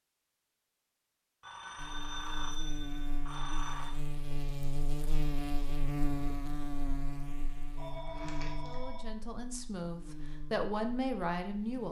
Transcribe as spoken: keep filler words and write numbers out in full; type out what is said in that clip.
Gentle and smooth, that one may ride a mule.